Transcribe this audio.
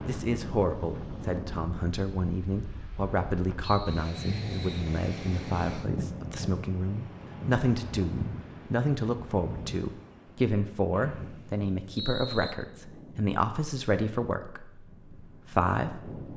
"This is horrible," said Tom Hunter one evening, while rapidly carbonizing his wooden leg in the fireplace of the smoking room. "Nothing to do, nothing to look forward to. Give him 4, then name a keeper of records, and the office is ready for work. 5.